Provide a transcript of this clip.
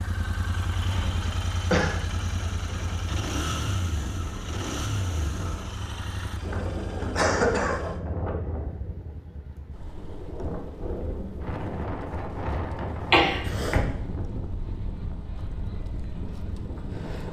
(no speech)